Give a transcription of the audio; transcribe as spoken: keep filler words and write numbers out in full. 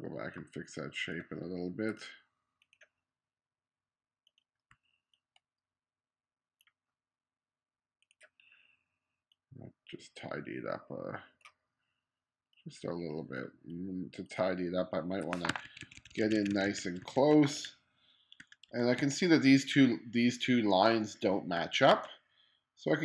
Go back and fix that shape in a little bit. I'll just tidy it up uh, just a little bit. And to tidy it up, I might want to get in nice and close. And I can see that these two these two lines don't match up. So I can